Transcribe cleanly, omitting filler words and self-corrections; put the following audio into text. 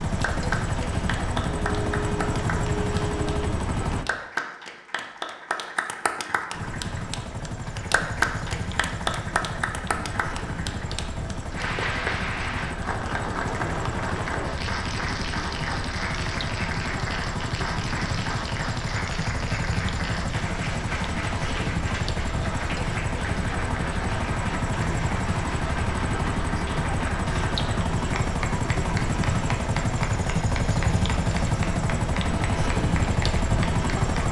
(no speech)